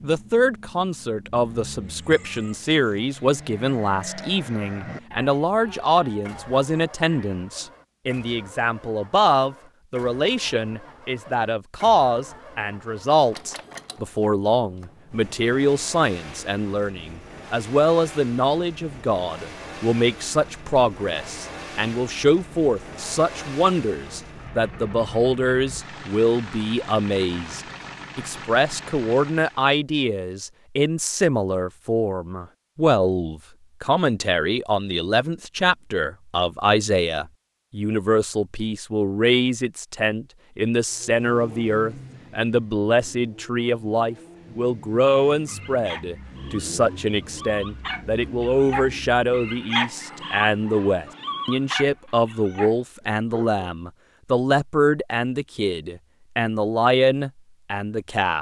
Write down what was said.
The third concert of the subscription series was given last evening, and a large audience was in attendance. In the example above, the relation is that of cause and result. Before long, material science and learning, as well as the knowledge of God, will make such progress and will show forth such wonders that the beholders will be amazed. Express coordinate ideas in similar form. 12. Commentary on the 11th chapter of Isaiah. Universal peace will raise its tent in the center of the earth, and the blessed tree of life will grow and spread to such an extent that it will overshadow the east and the west. Companionship of the wolf and the lamb, the leopard and the kid, and the lion and the calf.